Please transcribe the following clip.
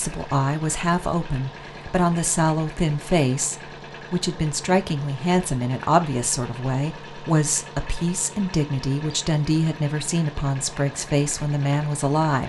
visible eye was half open, but on the sallow, thin face, which had been strikingly handsome in an obvious sort of way, was a peace and dignity which Dundee had never seen upon Sprague's face when the man was alive.